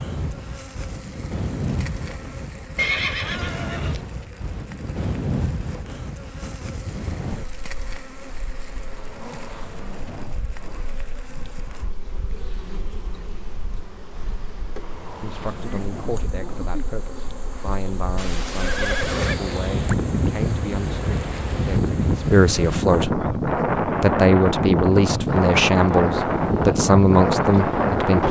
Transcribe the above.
Constructed an imported egg for that purpose. By and by, in some inexplicable way, it came to be understood that there was a conspiracy afloat, that they were to be released from their shambles, that some amongst them had been